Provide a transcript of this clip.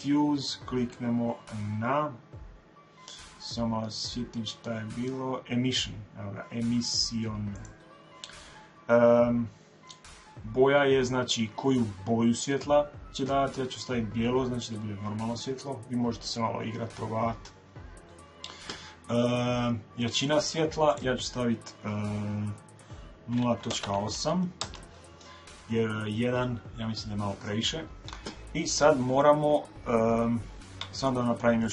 Fuse, kliknemo na, samo sjetim šta je bilo, emission, emission. Boja je, znači, koju boju svjetla će davati, ja ću staviti bijelo, znači da bude normalno svjetlo, vi možete se malo igrati, provati. Jačina svjetla, ja ću staviti 0.8, jer 1, ja mislim da je malo previše. I sad moramo, samo da napravim još